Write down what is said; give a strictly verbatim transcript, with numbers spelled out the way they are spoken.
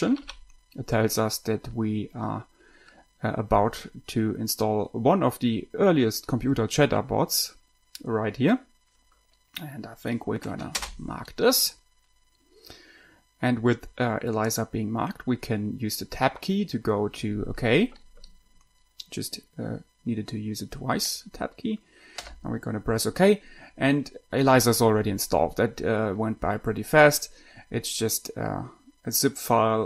It tells us that we are uh, about to install one of the earliest computer chatter bots right here. And I think we're gonna mark this. And with uh, ELIZA being marked, we can use the tab key to go to OK. Just uh, needed to use it twice, tab key. Now we're going to press OK. And ELIZA is already installed. That uh, went by pretty fast. It's just uh, a zip file